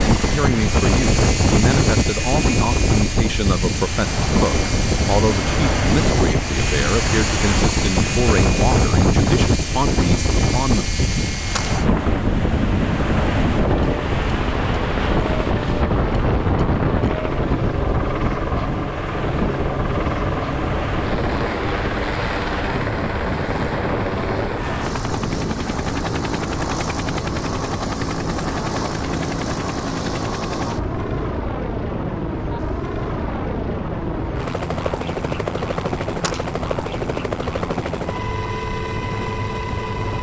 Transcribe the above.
and preparing me for use, he manifested all the ostentation of a professed cook, although the chief mystery of the affair appeared to consist in pouring water in judicious quantities upon the